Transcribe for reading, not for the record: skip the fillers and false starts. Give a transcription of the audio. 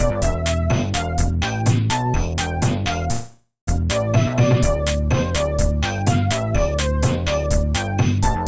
(no speech)